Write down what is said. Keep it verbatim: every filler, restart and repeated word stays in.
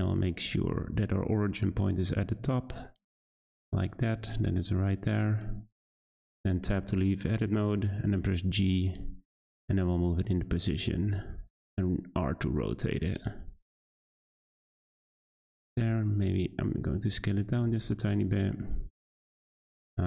I'll make sure that our origin point is at the top, like that, then it's right there. Then tap to leave edit mode, and then press G, and then we'll move it into position, and R to rotate it. There, maybe I'm going to scale it down just a tiny bit.